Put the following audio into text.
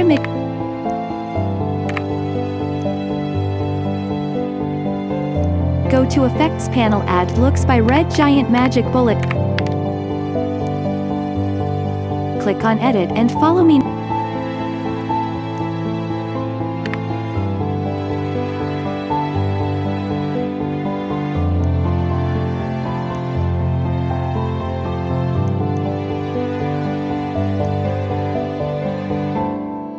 Go to Effects panel, add Looks by Red Giant Magic Bullet. Click on Edit and follow me.